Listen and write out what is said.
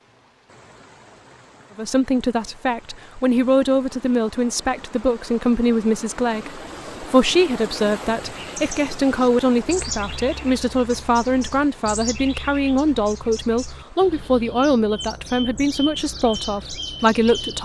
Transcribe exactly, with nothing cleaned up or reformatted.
Or something to that effect when he rode over to the mill to inspect the books in company with Missus Glegg, for she had observed that, if Guest and Co would only think about it, Mister Tulliver's father and grandfather had been carrying on Dorlcote Mill long before the oil mill of that firm had been so much as thought of. Maggie looked at Tom